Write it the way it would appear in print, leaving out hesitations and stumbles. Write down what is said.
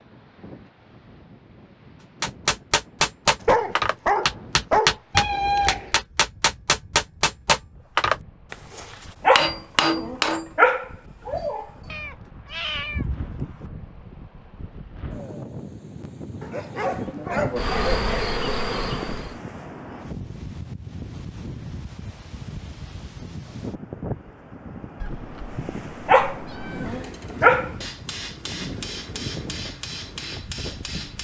(no speech)